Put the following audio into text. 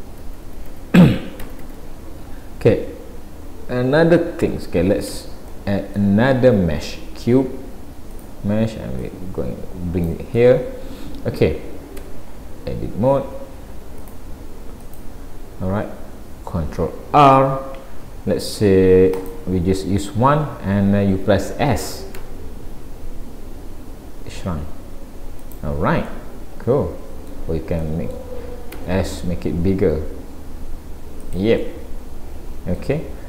Okay, another things. Okay, let's add another mesh, cube mesh, and we're going to bring it here. Okay, edit mode. Alright, Control R. Let's say we just use one, and you press S. It shrunk. Alright, cool. We can make S, make it bigger. Yep. Okay,